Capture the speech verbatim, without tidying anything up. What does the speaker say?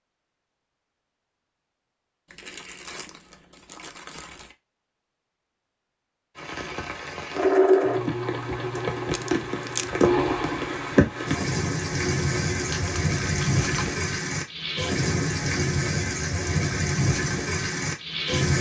(no speech)